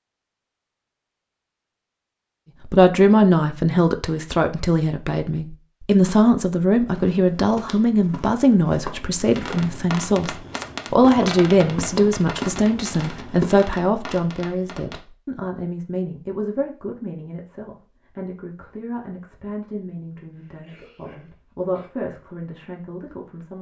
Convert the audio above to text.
But I drew my knife and held it to his throat until he had obeyed me. In the silence of the room, I could hear a dull humming and buzzing noise which proceeded from the same source. All I had to do then was to do as much for Stangerson, and so pay off John Ferrier's debt. Aunt Emmy's meaning. It was a very good meaning in itself, and it grew clearer and expanded in meaning during the days that followed, although at first Clorinda shrank a little from some